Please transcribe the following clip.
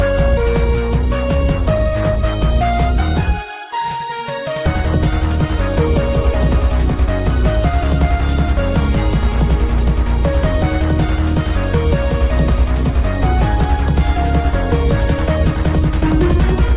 (no speech)